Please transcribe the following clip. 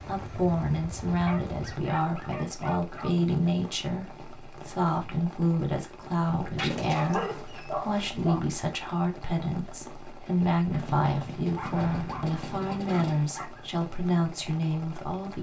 Upborne and surrounded as we are by this all-creating nature, soft and fluid as a cloud or the air, why should we be such hard pedants, and magnify a few for, by the fine manners, shall pronounce your name with all the